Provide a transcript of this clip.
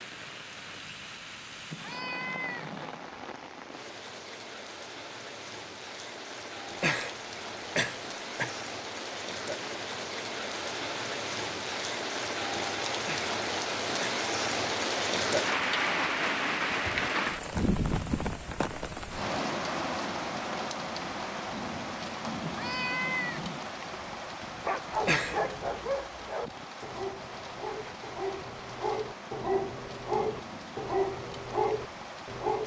(no speech)